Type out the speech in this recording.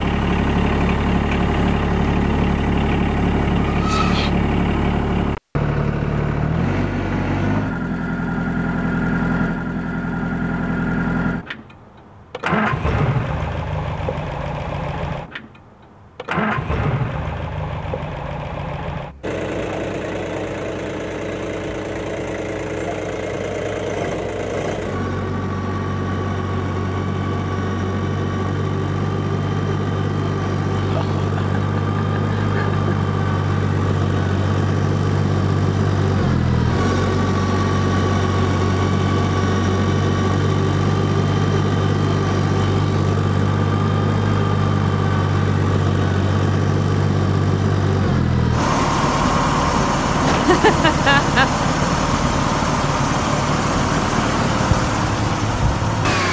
(no speech)